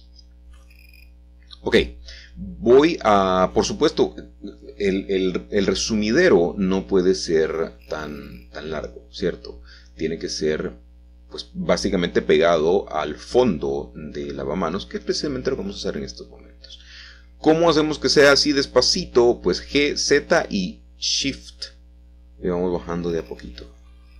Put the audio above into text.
Ok, voy a, por supuesto, el resumidero no puede ser tan largo, ¿cierto? Tiene que ser, pues, básicamente pegado al fondo de lavamanos, que es precisamente lo que vamos a hacer en estos momentos. ¿Cómo hacemos que sea así despacito? Pues G, Z y Shift. Y vamos bajando de a poquito.